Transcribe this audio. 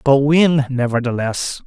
but win nevertheless.